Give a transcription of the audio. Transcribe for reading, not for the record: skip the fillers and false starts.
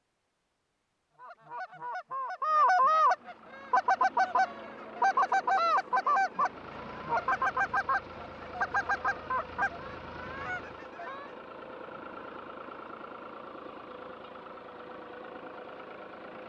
(no speech)